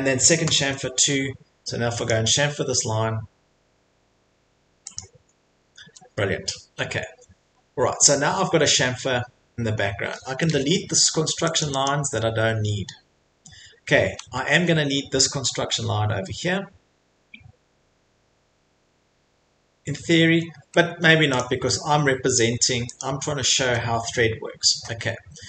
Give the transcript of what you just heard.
And then second chamfer 2. So now if I go and chamfer this line, brilliant. Okay, right. So now I've got a chamfer in the background. I can delete the construction lines that I don't need. Okay, I am going to need this construction line over here. In theory, but maybe not, because I'm trying to show how thread works. Okay,